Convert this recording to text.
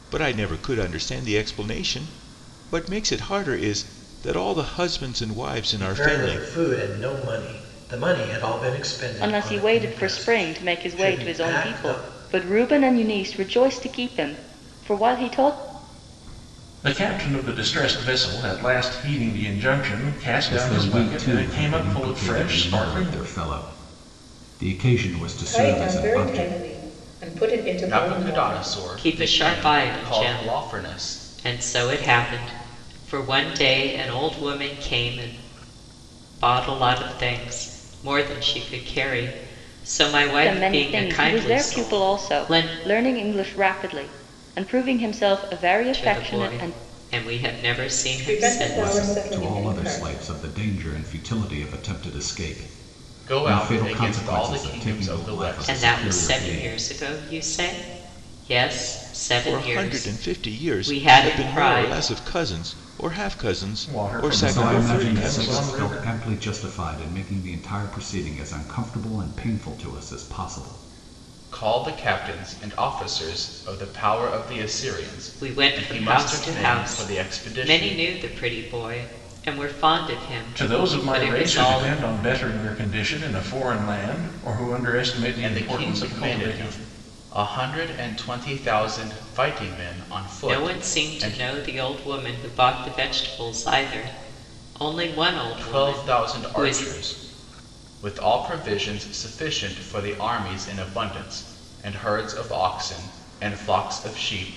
but I never could understand the explanation. What makes it harder is that all the husbands and wives in our family... food and no money. The money had all been expended. Unless he waited for spring to make his way to his own people. But Reuben and Eunice rejoiced to keep him, for while he taught... The captain of the distressed vessel, at last heeding the injunction, cast down his bucket, and it came up full of fresh, sparkling... their fellow. The occasion was to serve as an object. And put it into Nabuchodonosor, keep a sharp eye on Jem. And so it happened. For one day an old woman came and bought a lot of things, more than she could carry. So my wife, being a kindly soul, he was their pupil also, learning English rapidly, and proving himself a very affectionate and we have never seen him since. To all other slaves of the danger and futility of attempted escape. Go out and against all the kingdoms of the West. And that was 7 years ago, you say? Yes, 7 years. For 150 years, we had been more or less of cousins, or half-cousins, or second-or-third cousins. Felt amply justified in making the entire proceeding as uncomfortable and painful to us as possible. Call the captains and officers of the power of the Assyrians. We went from house to house. For the expedition. Many knew the pretty boy, and were fond of him. To those of my race who depend on bettering their condition in a foreign land, or who underestimate the importance of cultivating 120,000 fighting men on foot. No one seemed to know the old woman who bought the vegetables either. Only one old woman. 12,000 archers, with all provisions sufficient for the armies in abundance, and herds of oxen, and flocks of sheep,